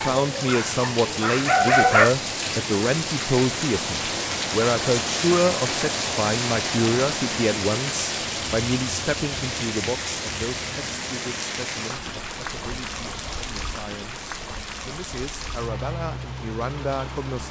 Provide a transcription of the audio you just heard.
found me a somewhat late visitor at the Rentipole Theatre, where I felt sure of satisfying my curiosity at once by merely stepping into the box of those exquisite specimens of possibility and omniscience, the Mrs. Arabella and Miranda Cognoscenti.